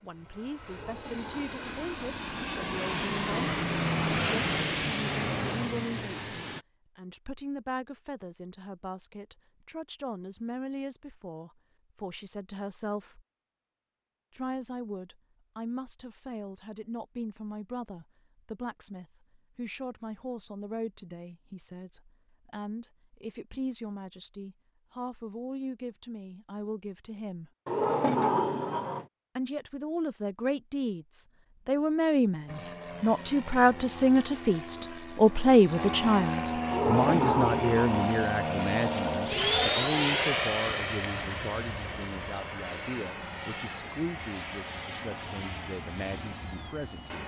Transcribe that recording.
1 pleased is better than 2 disappointed, said the old woman, and putting the bag of feathers into her basket, trudged on as merrily as before, for she said to herself, "Try as I would, I must have failed had it not been for my brother, the blacksmith, who shod my horse on the road to-day," he said, "and, if it please your Majesty, half of all you give to me I will give to him." And yet with all of their great deeds, they were merry men, not too proud to sing at a feast or play with a child. The mind does not err in the mere act of imagining, but only insofar as it is regarded as being without the idea, which excludes the existence of such things as it imagines to be present to it.